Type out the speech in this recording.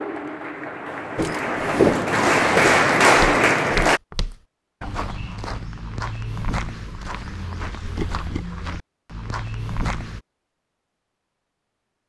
(no speech)